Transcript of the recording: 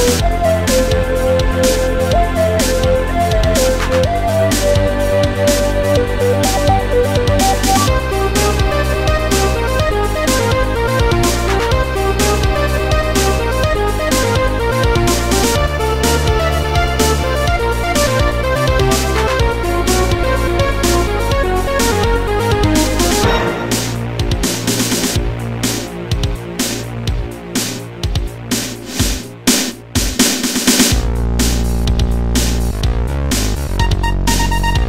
(no speech)